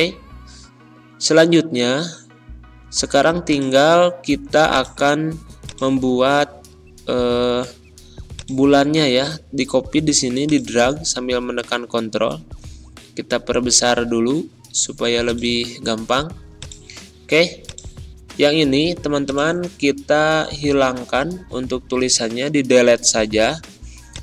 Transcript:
Selanjutnya, sekarang tinggal kita akan membuat bulannya ya. Di copy di sini, di drag sambil menekan Ctrl. Kita perbesar dulu supaya lebih gampang. Oke. Yang ini teman-teman kita hilangkan untuk tulisannya, di delete saja.